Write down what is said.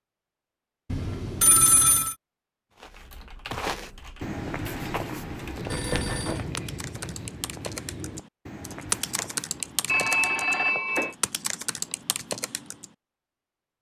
(no speech)